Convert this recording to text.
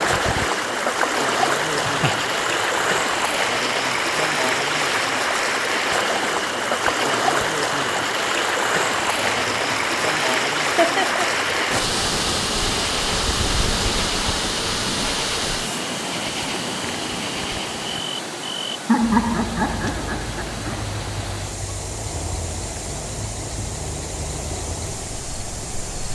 (no speech)